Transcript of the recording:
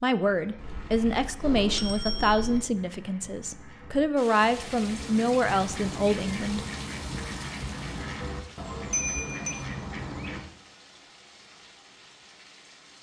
My word is an exclamation with 1,000 significances. Could have arrived from nowhere else than Old England.